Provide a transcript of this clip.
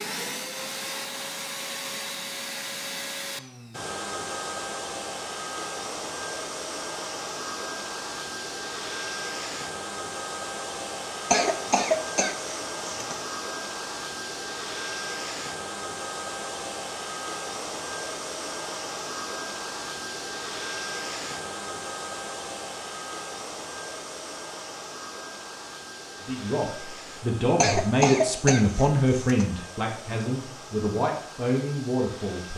Big Rock. The dog had made it spring upon her friend, Black Chasm, with a white foamy waterfall.